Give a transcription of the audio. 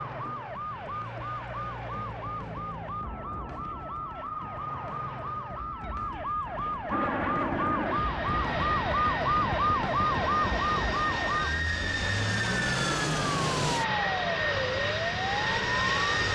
(no speech)